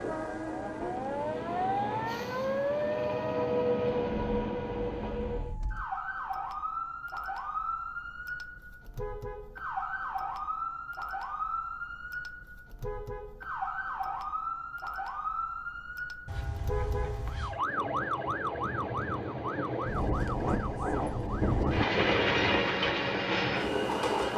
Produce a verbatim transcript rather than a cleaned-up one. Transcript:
(no speech)